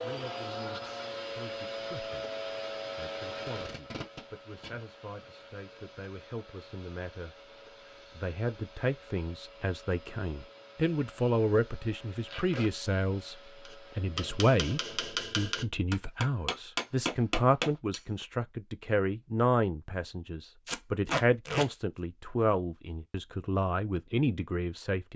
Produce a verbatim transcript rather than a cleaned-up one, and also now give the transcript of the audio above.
We have the word totally crippled. They had qualities, but were satisfied to state that they were helpless in the matter. They had to take things as they came. Then would follow a repetition of his previous sales, and in this way he would continue for hours. This compartment was constructed to carry nine passengers, but it had constantly twelve in it, as could lie with any degree of safety